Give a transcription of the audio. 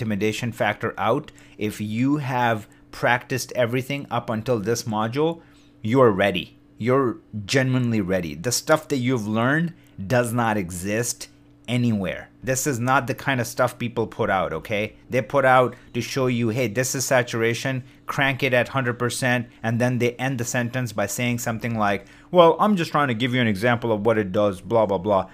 intimidation factor out. If you have practiced everything up until this module, you're ready. You're genuinely ready. The stuff that you've learned does not exist anywhere. This is not the kind of stuff people put out, okay? They put out to show you, hey, this is saturation, crank it at 100%, and then they end the sentence by saying something like, well, I'm just trying to give you an example of what it does, blah, blah, blah.